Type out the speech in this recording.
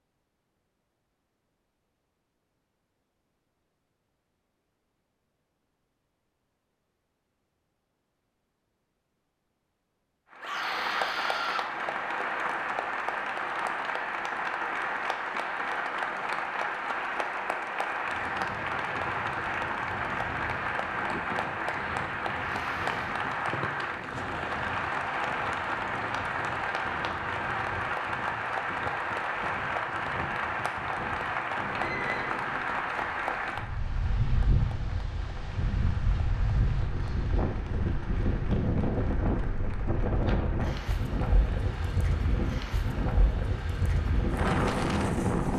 (no speech)